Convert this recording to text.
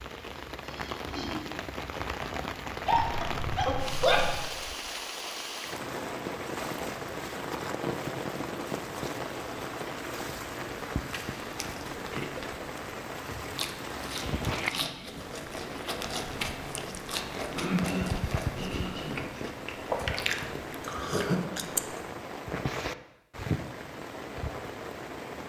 (no speech)